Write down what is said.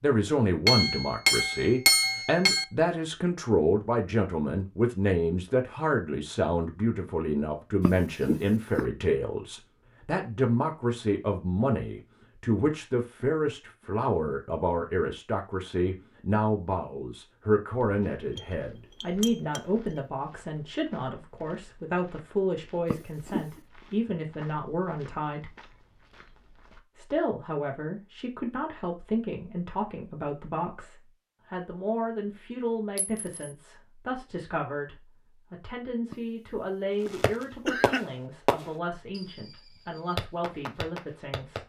There is only one democracy, and that is controlled by gentlemen with names that hardly sound beautiful enough to mention in fairy tales. That democracy of money, to which the fairest flower of our aristocracy now bows her coroneted head. I need not open the box, and should not, of course, without the foolish boy's consent, even if the knot were untied. Still, however, she could not help thinking and talking about the box. Had the more than feudal magnificence, thus discovered, a tendency to allay the irritable feelings of the less ancient and less wealthy Berlifitzings.